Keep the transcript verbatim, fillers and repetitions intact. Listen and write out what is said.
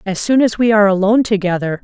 As soon as we are alone together,